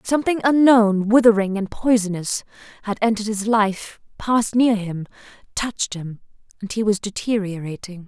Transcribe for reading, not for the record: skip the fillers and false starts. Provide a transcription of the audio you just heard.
Something unknown, withering and poisonous, had entered his life, passed near him, touched him, and he was deteriorating.